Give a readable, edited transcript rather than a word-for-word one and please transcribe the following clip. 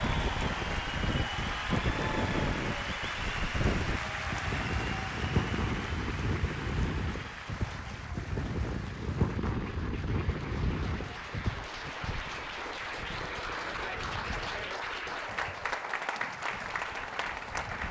(no speech)